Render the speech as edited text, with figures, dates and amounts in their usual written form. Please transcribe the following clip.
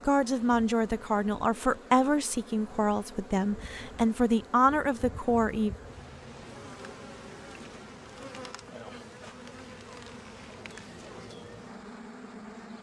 guards of Monjor the Cardinal are forever seeking quarrels with them, and for the honor of the Corps,